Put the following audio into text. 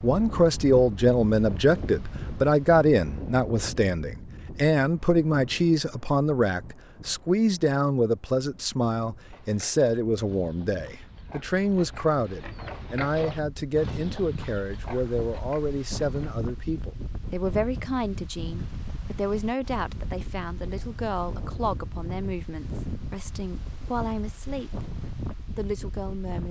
One crusty old gentleman objected, but I got in, notwithstanding, and, putting my cheese upon the rack, squeezed down with a pleasant smile and said it was a warm day. The train was crowded, and I had to get into a carriage where there were already 7 other people. They were very kind to Jean, but there was no doubt that they found the little girl a clog upon their movements. "Resting while I'm asleep," the little girl murmured.